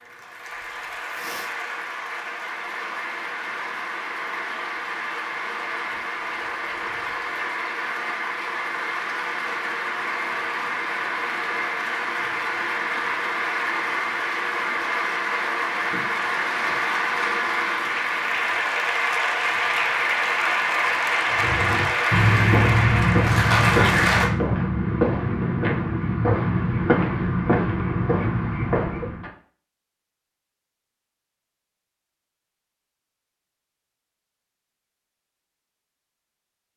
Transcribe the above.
(no speech)